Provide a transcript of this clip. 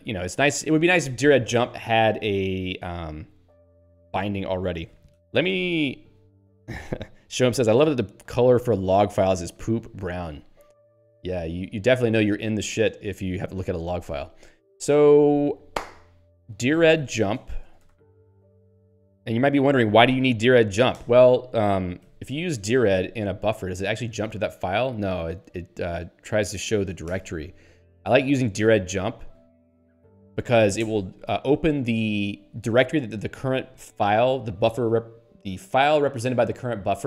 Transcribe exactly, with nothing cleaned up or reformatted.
you know, it's nice. It would be nice if Deer Head Jump had a um, binding already. Let me... Shoham says, I love that the color for log files is poop brown. Yeah, you, you definitely know you're in the shit if you have to look at a log file. So, Deer Head Jump. And you might be wondering, why do you need Deer Head Jump? Well, um, if you use Deer Head in a buffer, does it actually jump to that file? No, it, it uh, tries to show the directory. I like using Deer Head Jump because it will uh, open the directory that the current file, the buffer, rep the file represented by the current buffer